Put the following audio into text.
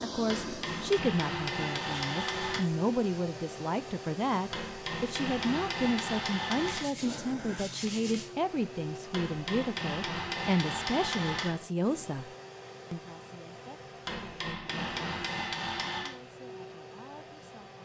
Of course, she could not have done this, and nobody would have disliked her for that, if she had not been of such an unpleasant temper that she hated everything sweet and beautiful, and especially Graciosa.